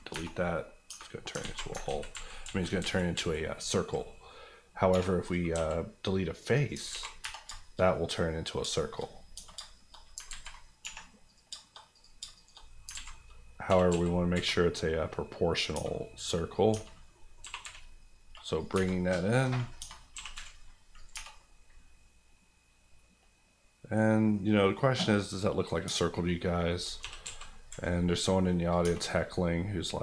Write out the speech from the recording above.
delete that. It's going to turn into a hole. I mean, it's going to turn into a circle. However, if we delete a face, that will turn into a circle. However, we want to make sure it's a proportional circle. So bringing that in. And, you know, the question is, does that look like a circle to you guys? And there's someone in the audience heckling who's like,